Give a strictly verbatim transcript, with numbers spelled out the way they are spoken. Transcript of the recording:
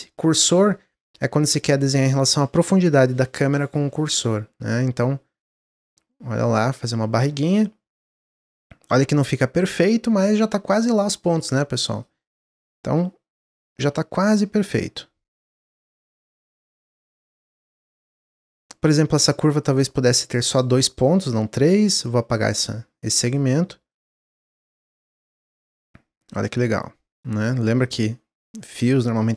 Cursor é quando você quer desenhar em relação à profundidade da câmera com o cursor, né? Então, olha lá, fazer uma barriguinha. Olha que não fica perfeito, mas já está quase lá os pontos, né, pessoal? Então, já está quase perfeito. Por exemplo, essa curva talvez pudesse ter só dois pontos, não três. Vou apagar essa, esse segmento. Olha que legal, né? Lembra que fios normalmente